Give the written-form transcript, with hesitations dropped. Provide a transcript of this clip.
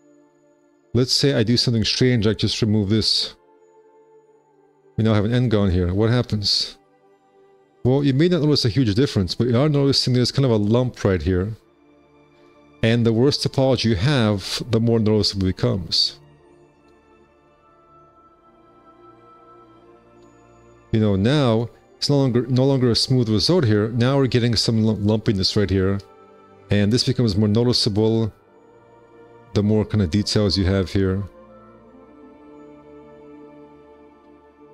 Let's say I do something strange, like just remove this. We now have an end gone here. What happens? Well, you may not notice a huge difference, but you are noticing there's kind of a lump right here. And the worse topology you have, the more noticeable it becomes. You know, now it's no longer a smooth result here. Now we're getting some lumpiness right here. And this becomes more noticeable the more kind of details you have here.